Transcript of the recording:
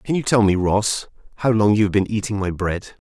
Can you tell me, Ross, how long you've been eating my bread?